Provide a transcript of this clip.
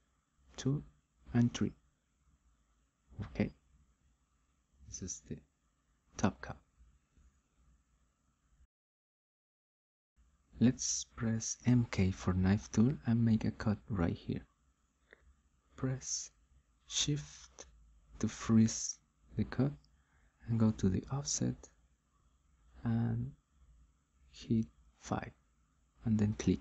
2 and 3. Okay, this is the top card. Let's press MK for knife tool and make a cut right here. Press Shift to freeze the cut and go to the offset and hit 5 and then click.